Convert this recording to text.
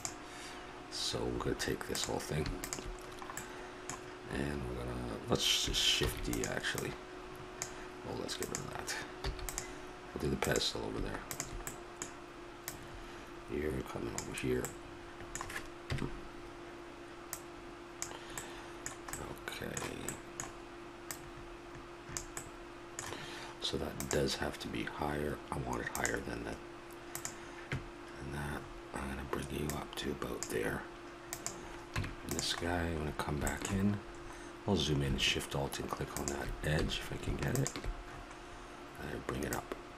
So we're going to take this whole thing and we're going to, let's just shift D actually. Oh, let's get rid of that. We'll do the pedestal over there. You're coming over here. Okay. So that does have to be higher. I want it higher than that. And that, I'm going to bring you up to about there. And this guy, I'm going to come back in. I'll zoom in, Shift Alt, and click on that edge if I can get it. And bring it up.